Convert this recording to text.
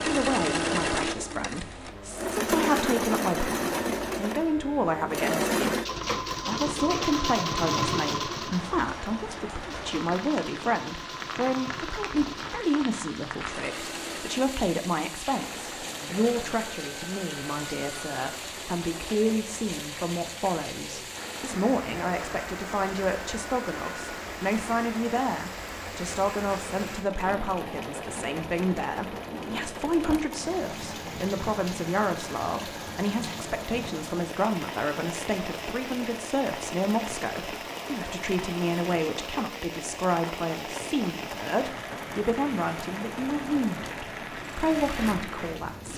In a way, my precious friend, since I have taken up my pen, I'm going to all I have against you. I have a slight complaint I must make. In fact, I must report you, my worthy friend, for an apparently very innocent little trick that you have played at my expense. Your treachery to me, my dear sir, can be clearly seen from what follows. This morning I expected to find you at Chistoganov's. No sign of you there. Chistoganov sent to the Perepalkins, the same thing there. He has 500 serfs in the province of Yaroslav, and he has expectations from his grandmother of an estate of 300 serfs near Moscow. After treating me in a way which cannot be described by any scene you've heard, you began writing that you were wounded. Pray, what am I to call that, sir?